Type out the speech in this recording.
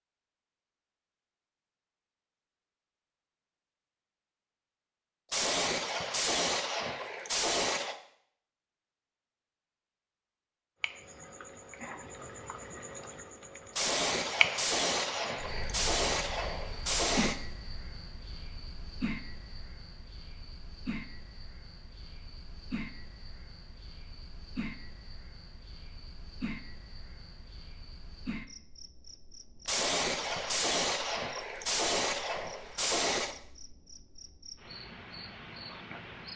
(no speech)